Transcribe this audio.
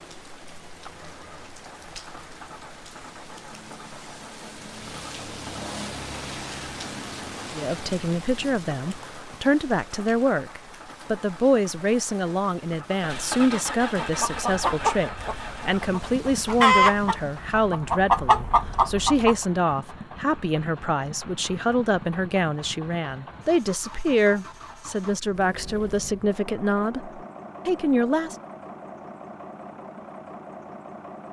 Of taking a picture of them, turned back to their work. But the boys racing along in advance soon discovered this successful trick and completely swarmed around her, howling dreadfully. So she hastened off, happy in her prize, which she huddled up in her gown as she ran. "They disappear," said Mr. Baxter with a significant nod. "Taken your last